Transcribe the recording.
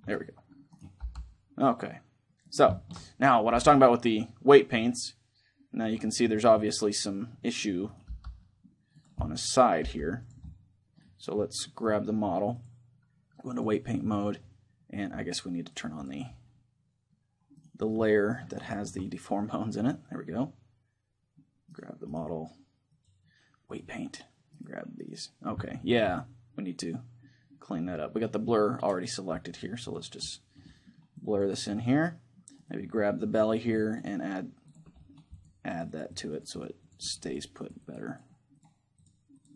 There we go. Okay. So, now what I was talking about with the weight paints, now you can see there's obviously some issue on the side here. So let's grab the model, go into weight paint mode, and I guess we need to turn on the layer that has the deform bones in it. There we go. Grab the model, weight paint, grab these. Okay, yeah, we need to clean that up. We got the blur already selected here, so let's just blur this in here. Maybe grab the belly here and add that to it so it stays put better.